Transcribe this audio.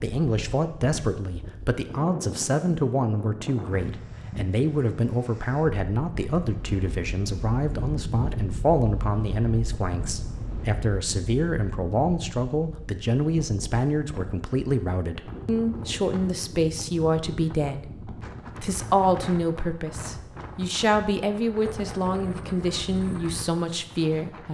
The English fought desperately, but the odds of 7-1 were too great, and they would have been overpowered had not the other two divisions arrived on the spot and fallen upon the enemy's flanks. After a severe and prolonged struggle, the Genoese and Spaniards were completely routed. Shorten the space you are to be dead. 'Tis all to no purpose. You shall be every whit as long in the condition you so much fear